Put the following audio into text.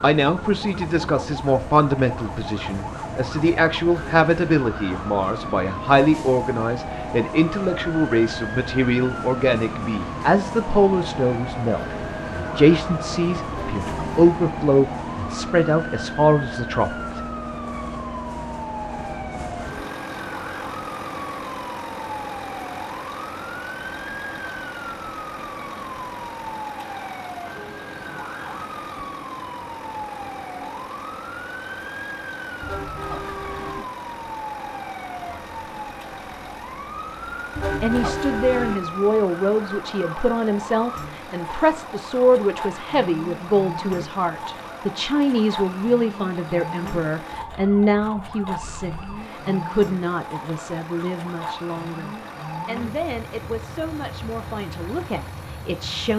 I now proceed to discuss his more fundamental position as to the actual habitability of Mars by a highly organized and intellectual race of material organic beings. As the polar snows melt, adjacent seas appear to overflow and spread out as far as the tropics. And he stood there in his royal robes which he had put on himself, and pressed the sword which was heavy with gold to his heart. The Chinese were really fond of their emperor, and now he was sick, and could not, it was said, live much longer. And then it was so much more fine to look at. It shone